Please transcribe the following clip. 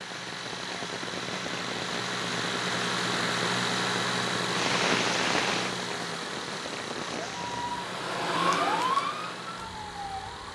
(no speech)